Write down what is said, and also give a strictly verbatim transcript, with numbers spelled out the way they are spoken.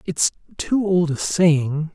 It's too old a saying,